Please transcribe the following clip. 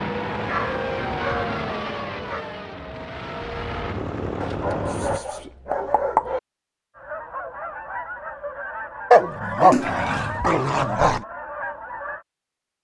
(no speech)